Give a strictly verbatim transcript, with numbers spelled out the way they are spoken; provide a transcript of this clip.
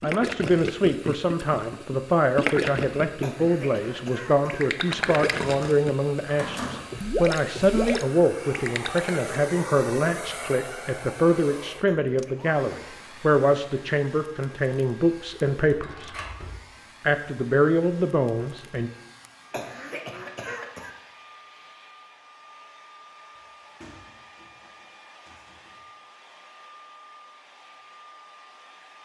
I must have been asleep for some time, for the fire, which I had left in full blaze, was gone to a few sparks wandering among the ashes, when I suddenly awoke with the impression of having heard a latch click at the further extremity of the gallery, where was the chamber containing books and papers. After the burial of the bones, and